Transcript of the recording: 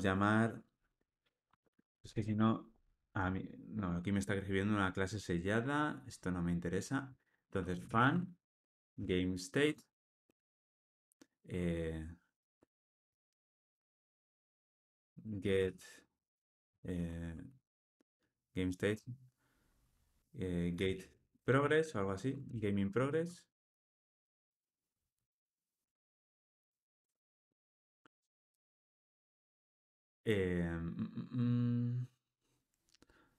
llamar... Es que si no... No, aquí me está escribiendo una clase sellada. Esto no me interesa. Entonces, fun, game state. Get game state. Gate progress o algo así. Gaming progress.